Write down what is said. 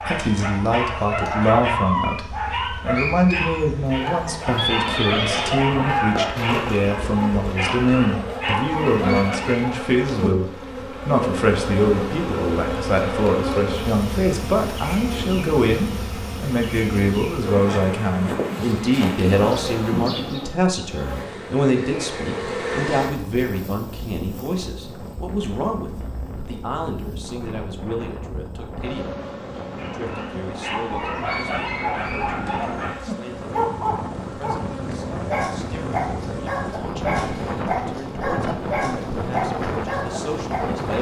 He's a light-hearted laugher and reminded me of my once baffled curiosity when it reached me there from Noel's domain. A view of one strange face will not refresh the old people like the sight of Flora's fresh young face, but I shall go in and make the agreeable as well as I can. Indeed, they had all seemed remarkably taciturn, and when they did speak, endowed with very uncanny voices. What was wrong with them? The islanders, seeing that I was really adrift, took pity on me. I drifted very slowly to the